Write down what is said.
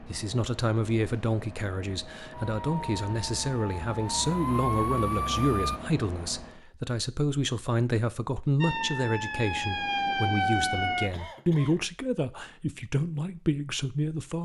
This is not a time of year for donkey carriages, and our donkeys are necessarily having so long a run of luxurious idleness that I suppose we shall find they have forgotten much of their education when we use them again. We meet all together if you don't like being so near the farm.